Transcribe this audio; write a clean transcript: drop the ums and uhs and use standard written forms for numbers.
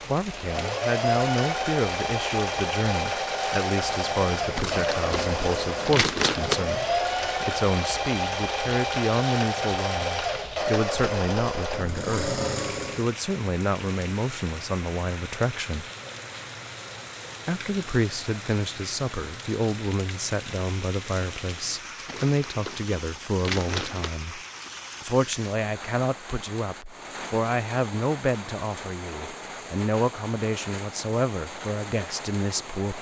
Barbicane had now no fear of the issue of the journey, at least as far as the projectile's impulsive force was concerned. Its own speed would carry it beyond the neutral line. It would certainly not return to earth. It would certainly not remain motionless on the line of attraction. After the priest had finished his supper, the old woman sat down by the fireplace, and they talked together for a long time. "Fortunately I cannot put you up, for I have no bed to offer you, and no accommodation whatsoever for a guest in this poor